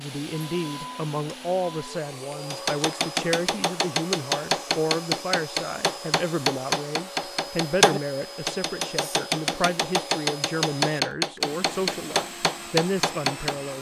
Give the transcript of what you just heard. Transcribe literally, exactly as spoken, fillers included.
Indeed, among all the sad ones by which the charities of the human heart or of the fireside have ever been outraged, can better merit a separate chapter in the private history of German manners or social life than this unparalleled